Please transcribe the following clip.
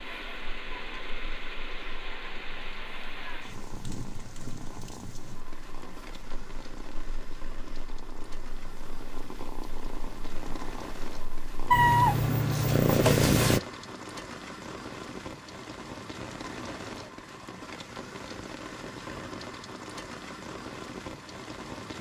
(no speech)